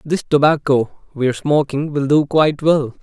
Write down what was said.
This tobacco we're smoking will do quite well.